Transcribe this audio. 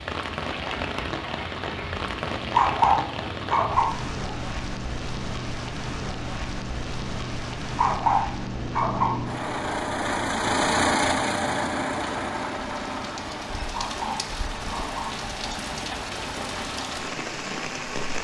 (no speech)